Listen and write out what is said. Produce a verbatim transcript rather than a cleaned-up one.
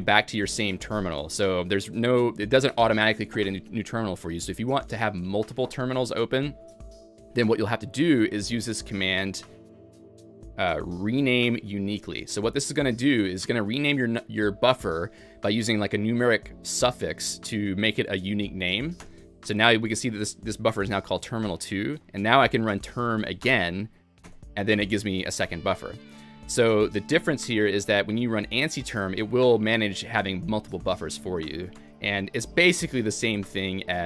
back to your same terminal. So there's no, it doesn't automatically create a new, new terminal for you. So if you want to have multiple terminals open, then what you'll have to do is use this command, uh, rename uniquely. So what this is going to do is going to rename your, your buffer by using like a numeric suffix to make it a unique name. So now we can see that this, this buffer is now called terminal two, and now I can run term again, and then it gives me a second buffer. So the difference here is that when you run ANSI term, it will manage having multiple buffers for you. And it's basically the same thing as